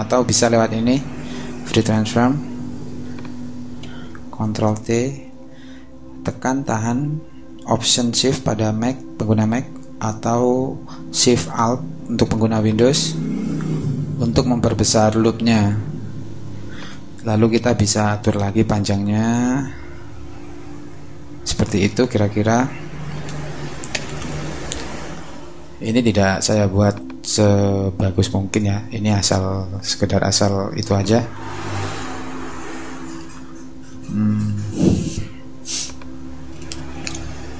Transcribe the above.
atau bisa lewat ini free transform, Ctrl T, tekan tahan, Option Shift pada Mac, pengguna Mac, atau Shift Alt untuk pengguna Windows untuk memperbesar loopnya. Lalu kita bisa atur lagi panjangnya seperti itu kira-kira. Ini tidak saya buat sebagus mungkin ya, ini sekedar asal itu aja.